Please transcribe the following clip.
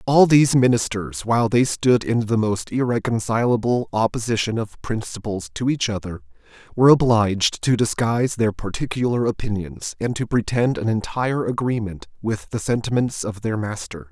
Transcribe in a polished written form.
All these ministers, while they stood in the most irreconcilable opposition of principles to each other, were obliged to disguise their particular opinions and to pretend an entire agreement with the sentiments of their master.